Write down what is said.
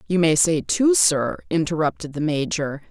"You may say 2, sir," interrupted the Major.